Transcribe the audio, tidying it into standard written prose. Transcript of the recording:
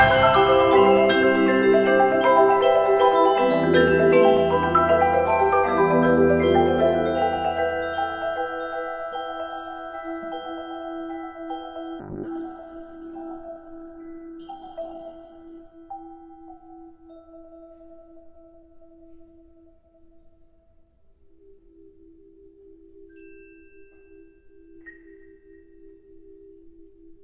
(no speech)